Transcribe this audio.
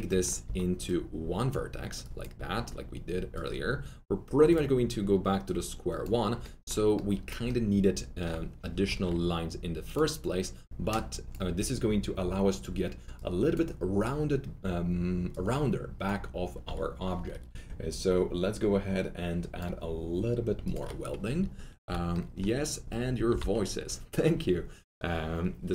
this into one vertex like that, like we did earlier, we're pretty much going to go back to the square one. So we kind of needed additional lines in the first place, but this is going to allow us to get a little bit rounder back of our object. So let's go ahead and add a little bit more welding. Yes, and your voices. Thank you. The